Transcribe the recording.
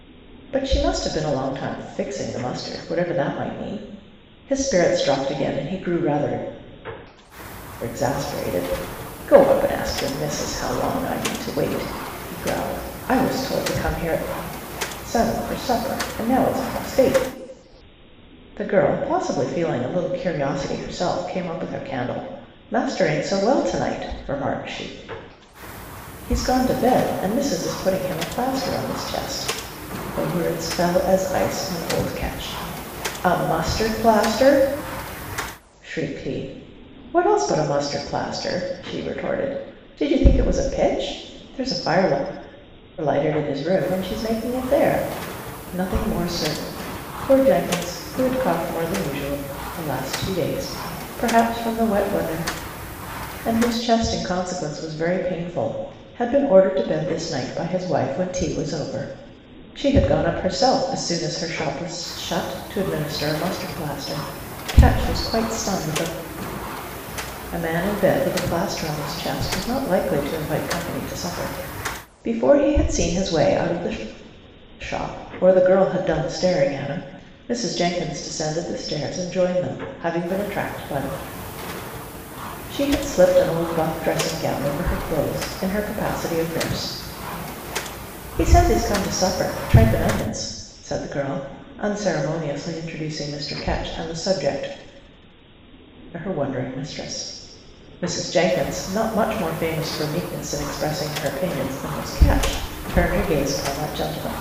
But she must have been a long time fixing the mustard, whatever that might mean. His spirits dropped again, and he grew rather exasperated. "Go up and ask your missus how long I need to wait," he growled. "I was told to come here at 7 for supper, and now it's 8:30. The girl, possibly feeling a little curiosity herself, came up with her candle. "Master ain't so well tonight," remarked she. "He's gone to bed, and missus is putting him a plaster on his chest." The words fell as ice on Old Ketch. "A mustard plaster?" shrieked he. "What else but a mustard plaster?" she retorted. "Did you think it was a pitch? There's a fire lighted in his room, and she's making it there." Nothing more certain. Poor Jenkins, who had coughed more than usual the last 2 days, perhaps from the wet weather, and whose chest in consequence was very painful, had been ordered to bed this night by his wife when tea was over. She had gone up herself as soon as her shop was shut to administer a mustard plaster. Ketch was quite stunned. A man in bed with a plaster on his chest was not likely to invite company to supper. Before he had seen his way out of the shop, or the girl had done staring at him, Mrs. Jenkins descended the stairs and joined them, having been attracted by them. She had slipped an old buff dressing gown over her clothes in her capacity of nurse. "He says he's come to supper, tripe and onions," said the girl, unceremoniously introducing Mr. Ketch and the subject to her wondering mistress. Mrs. Jenkins, not much more famous for meekness in expressing her opinions than was Ketch, turned her gaze upon that gentleman.